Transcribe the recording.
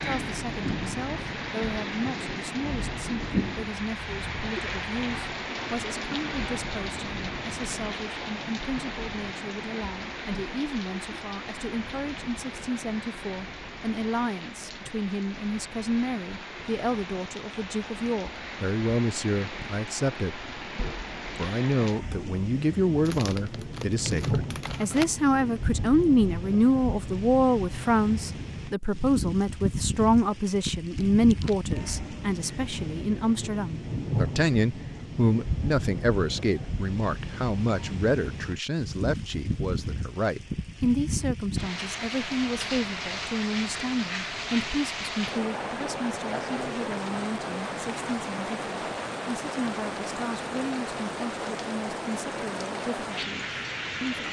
Charles II himself, though he had not the smallest sympathy with his nephew's political views, was as kindly disposed to him as his selfish and unprincipled nature would allow, and he even went so far as to encourage in 1674 an alliance between him and his cousin Mary, the elder daughter of the Duke of York. Very well, monsieur, I accept it. For I know that when you give your word of honor, it is sacred. As this, however, could only mean a renewal of the war with France, the proposal met with strong opposition in many quarters, and especially in Amsterdam. D'Artagnan, whom nothing ever escaped, remarked how much redder Truchen's left cheek was than her right. In these circumstances, everything was favourable to an understanding, and peace was concluded at Westminster on February 19, 1674. And sitting about this task, William was confronted with the most considerable difficulties.